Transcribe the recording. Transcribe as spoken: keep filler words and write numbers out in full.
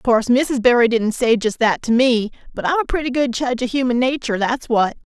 Of course, Missus Berry didn't say just that to me, but I'm a pretty good judge of human nature, that's what.